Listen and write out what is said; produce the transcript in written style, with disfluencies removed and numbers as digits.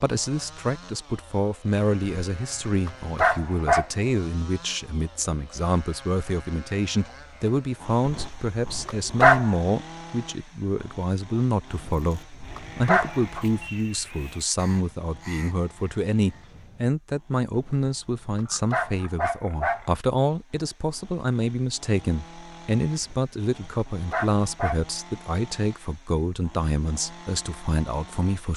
But as this tract is put forth merely as a history, or if you will as a tale, in which, amid some examples worthy of imitation, there will be found perhaps as many more which it were advisable not to follow, I hope it will prove useful to some without being hurtful to any, and that my openness will find some favour with all. After all, it is possible I may be mistaken, and it is but a little copper and glass perhaps that I take for gold and diamonds, as to find out for me for